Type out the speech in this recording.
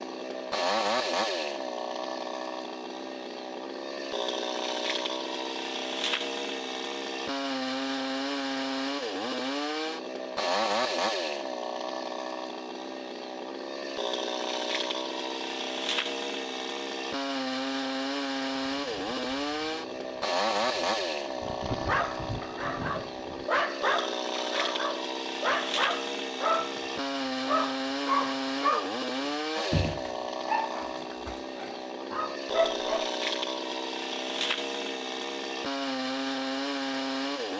(no speech)